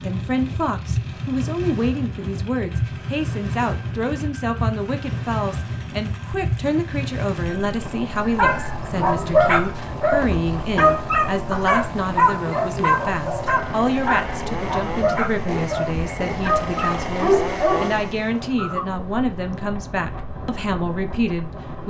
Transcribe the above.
and friend Fox, who was only waiting for these words, hastens out, throws himself on the wicked fowls, and quick, turn the creature over and let us see how he looks, said Mr. King, hurrying in as the last knot of the rope was made fast. All your rats took a jump into the river yesterday, said he to the councillors, and I guarantee that not one of them comes back. Hamel repeated